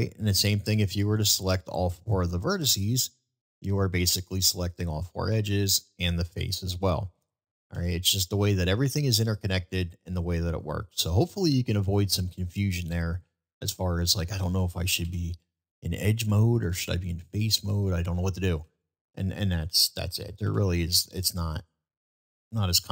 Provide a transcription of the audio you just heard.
And the same thing, if you were to select all 4 of the vertices, you are basically selecting all 4 edges and the face as well. All right, it's just the way that everything is interconnected and the way that it works. So hopefully you can avoid some confusion there as far as like, I don't know if I should be in edge mode or should I be in face mode? I don't know what to do. And that's it. There really is, it's not as